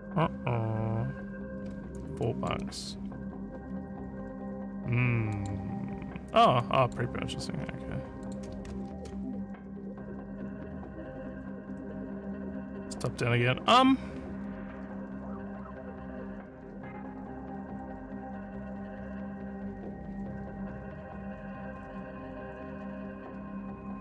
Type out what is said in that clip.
Uh-oh. 4 bucks. Oh, pre-purchasing, okay. Stop down again.